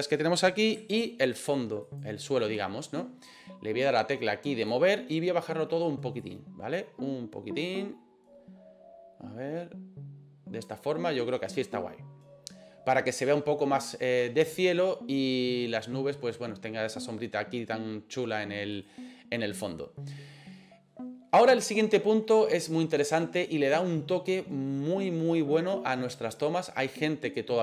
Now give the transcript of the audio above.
que tenemos aquí y el fondo, el suelo, digamos, ¿no? Le voy a dar la tecla aquí de mover y voy a bajarlo todo un poquitín, ¿vale? Un poquitín. A ver, de esta forma, yo creo que así está guay. Para que se vea un poco más de cielo y las nubes, pues bueno, tenga esa sombrita aquí tan chula en el fondo. Ahora el siguiente punto es muy interesante y le da un toque muy bueno a nuestras tomas. Hay gente que todavía